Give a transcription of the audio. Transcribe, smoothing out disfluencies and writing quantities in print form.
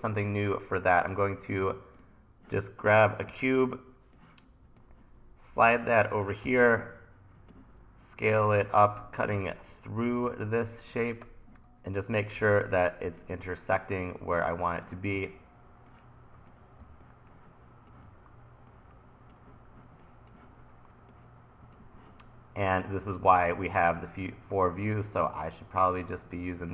something new for that. I'm going to just grab a cube, slide that over here, scale it up, cutting through this shape, and just make sure that it's intersecting where I want it to be. And this is why we have the 4 views, so I should probably just be using